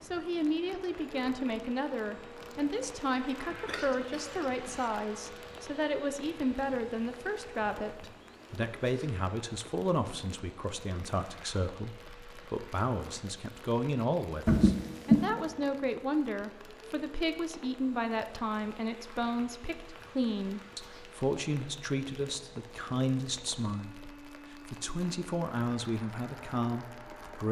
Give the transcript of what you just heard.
So he immediately began to make another, and this time he cut the fur just the right size, so that it was even better than the first rabbit. The deck-bathing habit has fallen off since we crossed the Antarctic Circle, but Bowers has kept going in all weathers. And that was no great wonder, for the pig was eaten by that time and its bones picked clean. Fortune has treated us to the kindest smile. For 24 hours we have had a calm,